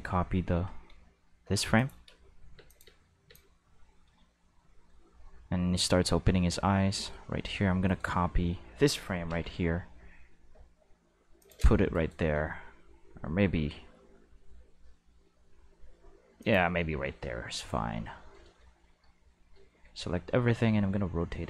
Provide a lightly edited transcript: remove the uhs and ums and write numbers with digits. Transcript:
copy this frame, and he starts opening his eyes right here. I'm gonna copy this frame right here, put it right there, or maybe, yeah, maybe right there is fine. Select everything and I'm gonna rotate